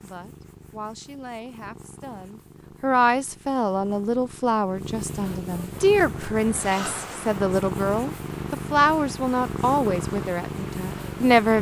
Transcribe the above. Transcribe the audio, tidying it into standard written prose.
But, while she lay half-stunned, her eyes fell on a little flower just under them. "Dear princess," said the little girl, "the flowers will not always wither at your touch. Never